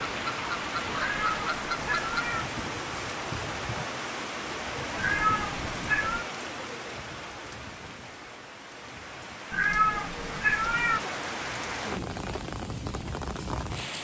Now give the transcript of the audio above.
(no speech)